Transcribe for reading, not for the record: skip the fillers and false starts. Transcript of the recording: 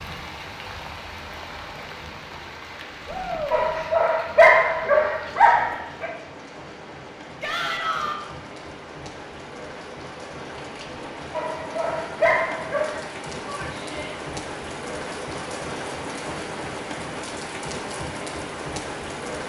(no speech)